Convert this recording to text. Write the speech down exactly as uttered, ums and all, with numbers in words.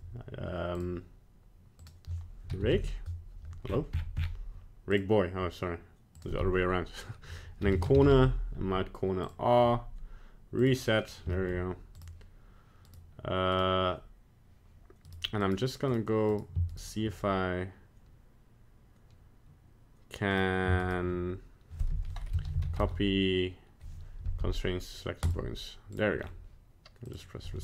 Um, Rig? Hello? Rig boy. Oh, sorry. It was the other way around. And then corner, and might corner R. Reset. There we go. Uh, and I'm just gonna go see if I can copy constraints selected points. There we go. Just press